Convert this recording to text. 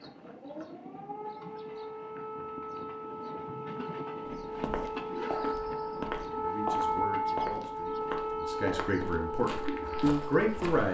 Reaches words of Wall Street. The skyscraper important. Great variety.